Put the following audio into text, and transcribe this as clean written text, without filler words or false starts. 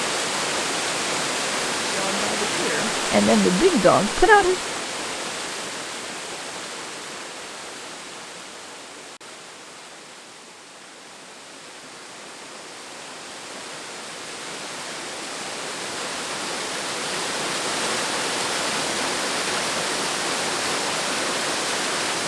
And then the big dog put out his...